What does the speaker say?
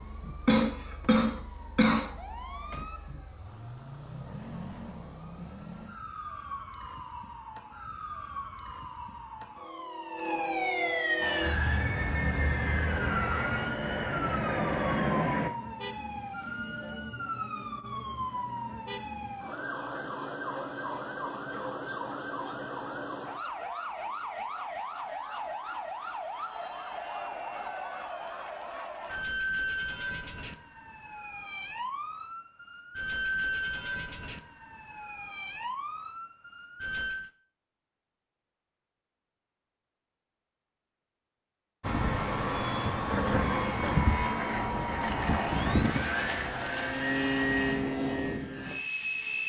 (no speech)